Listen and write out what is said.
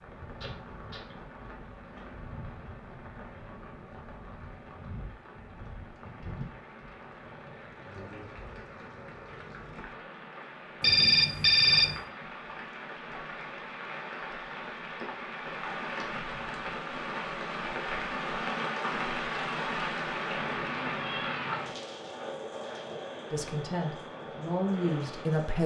Discontent, long used in a